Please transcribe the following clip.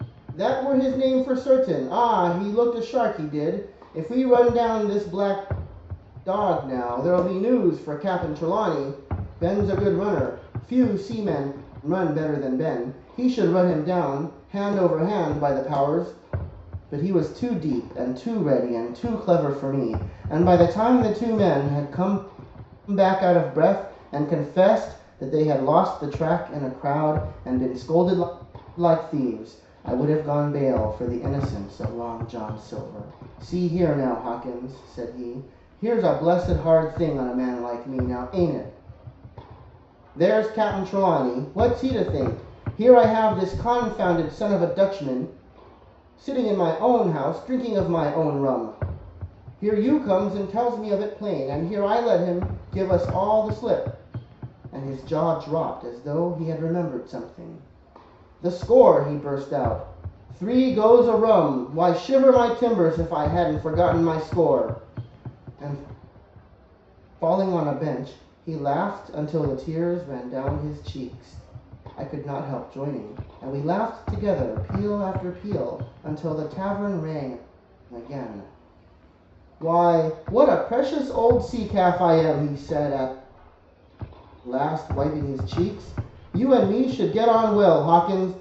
That were his name for certain. Ah, he looked a shark, he did. If we run down this black dog now, there'll be news for Captain Trelawney. Ben's a good runner. Few seamen run better than Ben. He should run him down, hand over hand, by the powers. But he was too deep, and too ready, and too clever for me. And by the time the two men had come back out of breath and confessed that they had lost the track in a crowd and been scolded like thieves, I would have gone bail for the innocence of Long John Silver. See here now, Hawkins, said he. Here's a blessed hard thing on a man like me now, ain't it? There's Captain Trelawney. What's he to think? Here I have this confounded son of a Dutchman sitting in my own house, drinking of my own rum. Here you comes and tells me of it plain, and here I let him give us all the slip. And his jaw dropped as though he had remembered something. The score, he burst out. 3 goes a rum. Why, shiver my timbers if I hadn't forgotten my score. And falling on a bench, he laughed until the tears ran down his cheeks. I could not help joining, and we laughed together, peal after peal, until the tavern rang again. Why, what a precious old sea calf I am, he said at last, wiping his cheeks. You and me should get on well, Hawkins.